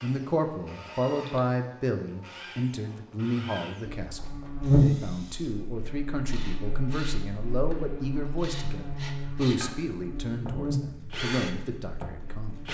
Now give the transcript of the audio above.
When the corporal, followed by Billy, entered the gloomy hall of the castle, they found 2 or 3 country people conversing in a low but eager voice together, who speedily turned towards them to learn if the doctor had come.